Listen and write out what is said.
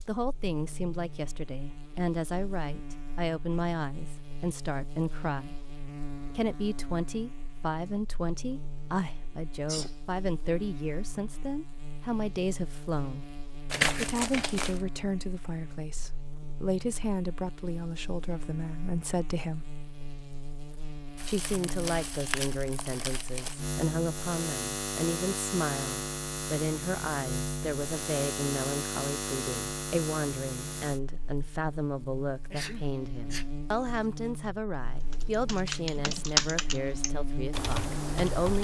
The whole thing seemed like yesterday, and as I write, I open my eyes and start and cry. Can it be 20, 5 and 20? By Jove, 5 and 30 years since then? How my days have flown. The tavern keeper returned to the fireplace, laid his hand abruptly on the shoulder of the man, and said to him, She seemed to like those lingering sentences, and hung upon them, and even smiled, but in her eyes there was a vague and melancholy pleading, a wandering and unfathomable look that pained him. All Hamptons have arrived. The old Marchioness never appears till 3 o'clock, and only